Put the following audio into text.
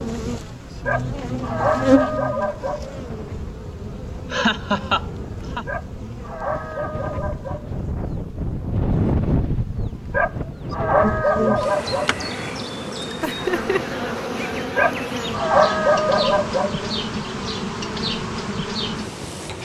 (no speech)